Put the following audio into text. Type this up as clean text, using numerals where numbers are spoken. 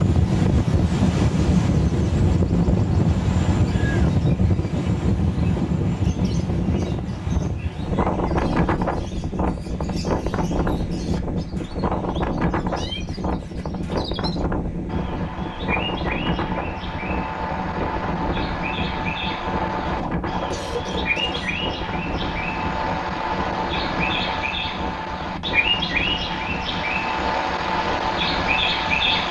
(no speech)